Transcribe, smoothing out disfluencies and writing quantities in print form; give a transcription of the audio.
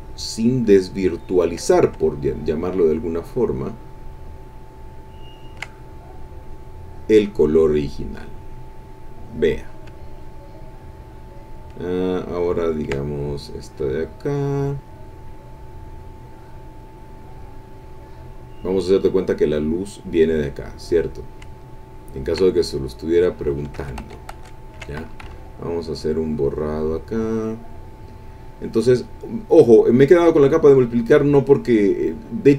sin desvirtualizar, por llamarlo de alguna forma, el color original. Vea. Ahora digamos esta de acá. Vamos a darte cuenta que la luz viene de acá, ¿cierto? En caso de que se lo estuviera preguntando, ¿ya? Vamos a hacer un borrado acá. Entonces, ojo, me he quedado con la capa de multiplicar no porque... De